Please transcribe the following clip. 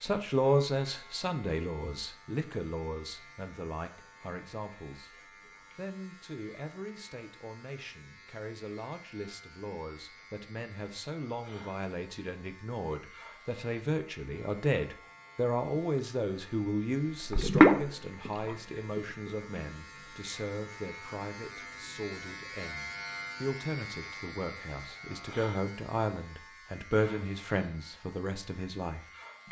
Such laws as Sunday laws, liquor laws, and the like are examples. Then, too, every state or nation carries a large list of laws that men have so long violated and ignored that they virtually are dead. There are always those who will use the strongest and highest emotions of men to serve their private, sordid ends. The alternative to the workhouse is to go home to Ireland and burden his friends for the rest of his life.